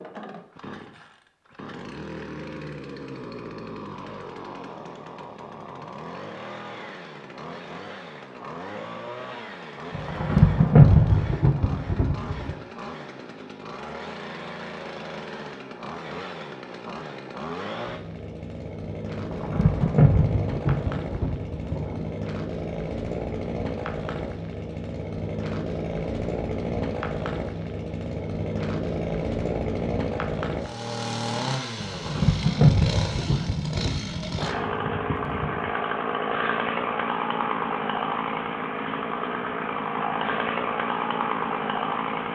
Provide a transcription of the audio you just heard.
(no speech)